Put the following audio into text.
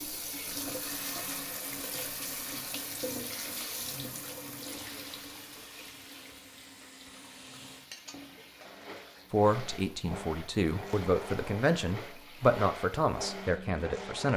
to 1842 would vote for the convention, but not for Thomas, their candidate for senator.